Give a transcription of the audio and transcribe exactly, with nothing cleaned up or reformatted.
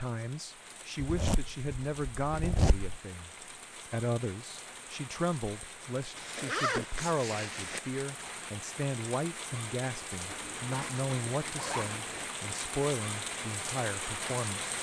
times, she wished that she had never gone into the affair. At others, she trembled lest she should be paralyzed with fear and stand white and gasping, not knowing what to say and spoiling the entire performance.